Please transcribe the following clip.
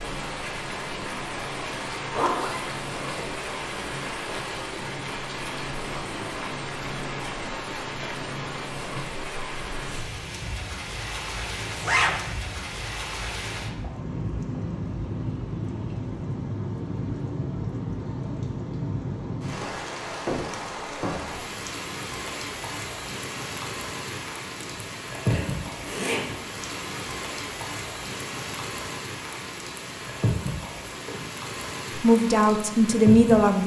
Moved out into the middle of